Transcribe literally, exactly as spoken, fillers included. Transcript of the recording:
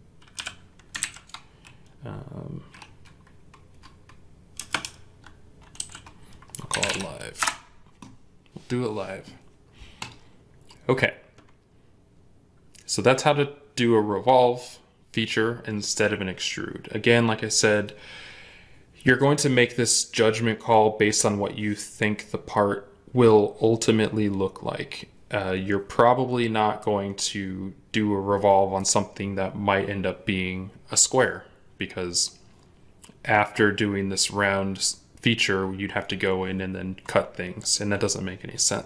Um, I'll call it live. We'll do it live. Okay. So that's how to do a revolve feature instead of an extrude. Again, like I said, you're going to make this judgment call based on what you think the part will ultimately look like. Uh, you're probably not going to do a revolve on something that might end up being a square, because after doing this round feature, you'd have to go in and then cut things, and that doesn't make any sense.